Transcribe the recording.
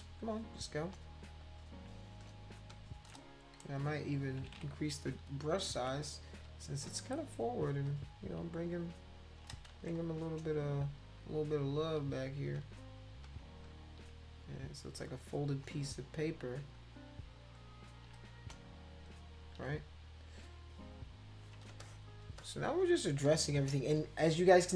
Come on, just go. And I might even increase the brush size since it's kind of forward, and you know, bring him a little bit of love back here. And so it's like a folded piece of paper, right? So now we're just addressing everything, and as you guys can